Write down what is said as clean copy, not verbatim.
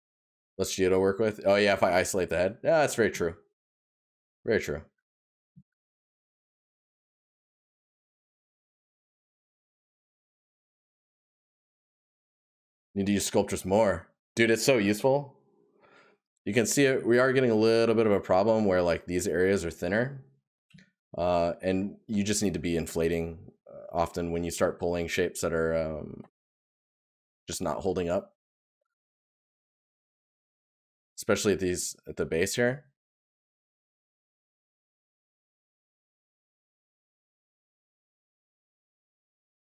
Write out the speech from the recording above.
What's Geodo work with? Oh yeah, if I isolate the head. Yeah, that's very true. Very true. Need to use Sculptress more. Dude, it's so useful. You can see it. We are getting a little bit of a problem where like these areas are thinner. And you just need to be inflating often when you start pulling shapes that are just not holding up. Especially at the base here.